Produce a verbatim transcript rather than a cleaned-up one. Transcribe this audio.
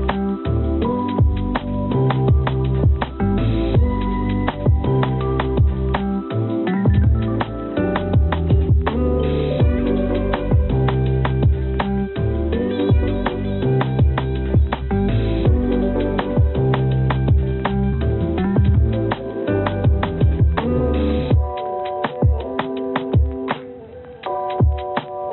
(no speech)